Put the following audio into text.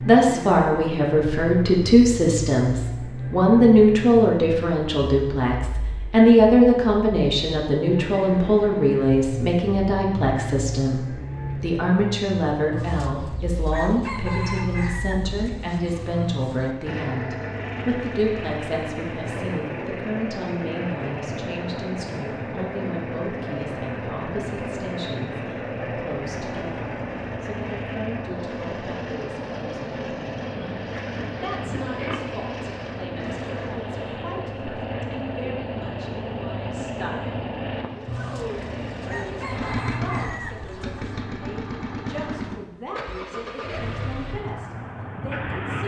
Thus far we have referred to two systems, one the neutral or differential duplex, and the other the combination of the neutral and polar relays, making a diplex system. The armature lever L is long, pivoted in the center, and is bent over at the end. With the duplex, as we have seen, the current on the main line is changed in strength only when both keys at the opposite stations are close together, so that a current due to both batteries comes in. That's not his fault, exclaimed Mr. Holmes. Quite perfect and very much in my style. Just for that reason, it makes them best. They could see